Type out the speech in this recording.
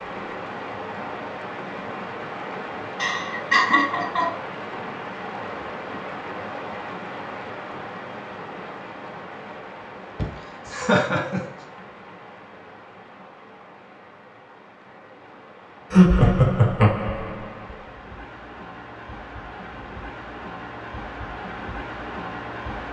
(no speech)